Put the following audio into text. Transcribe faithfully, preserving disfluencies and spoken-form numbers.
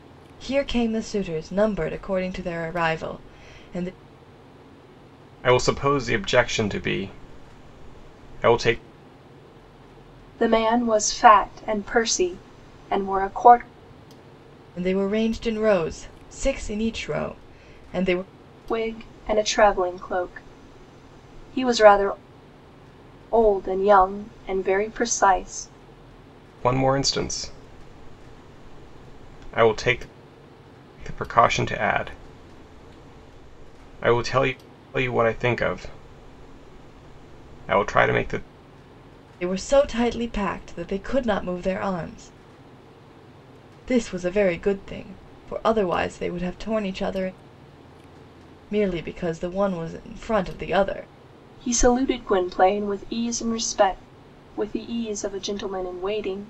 Here came the suitors, numbered according to their arrival, and the I will suppose the objection to be, I will take. The man was fat and pursy, and wore a court. And they were ranged in rows, six in each row, and they were wig and a travelling cloak. He was rather old and young, and very precise. One more instance. I will take the precaution to add. I will tell you, tell you what I think of. I will try to make the... They were so tightly packed that they could not move their arms. This was a very good thing, for otherwise they would have torn each other merely because the one was in front of the other. He saluted Gwynplaine with ease and respect, with the ease of a gentleman in waiting.